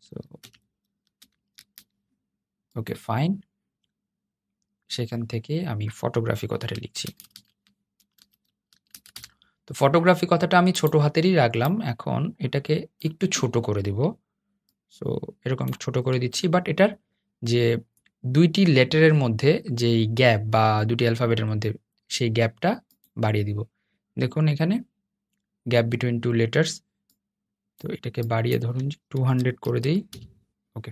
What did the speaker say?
So okay fine, সেখান থেকে আমি ফটোগ্রাফি কথাটা লিখছি। তো ফটোগ্রাফি কথাটা আমি ছোট হাতেরই রাখলাম, এখন এটাকে একটু ছোট করে দেব। সো এরকম ছোট করে দিচ্ছি, বাট এটার যে দুইটি লেটারের মধ্যে যেই গ্যাপ বা দুটি অ্যালফাবেটের মধ্যে সেই গ্যাপটা বাড়িয়ে দিব। দেখুন এখানে গ্যাপ বিটুইন টু লেটার্স, তো এটাকে বাড়িয়ে ধরুন 200 করে দিই। ওকে